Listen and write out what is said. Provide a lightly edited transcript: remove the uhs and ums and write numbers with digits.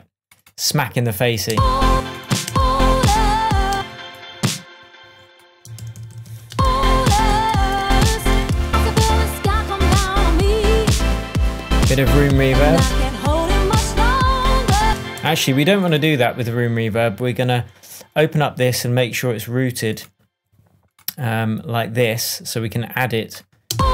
smack in the facey. Bit of room reverb. Actually, we don't want to do that with the room reverb. We're going to open up this and make sure it's rooted like this, so we can add it